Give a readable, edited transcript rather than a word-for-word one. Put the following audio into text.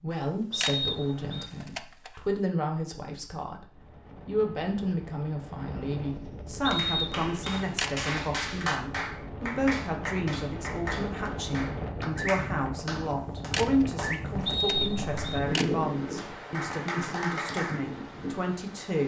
"Well," said the old gentleman, twiddling round his wife's card, "you are bent on becoming a fine lady." Sam had a promising nest egg in a Boston lamp, and both had dreams of its ultimate hatching into a house and lot, or into some comfortable interest bearing bonds. "You must have misunderstood me. 22.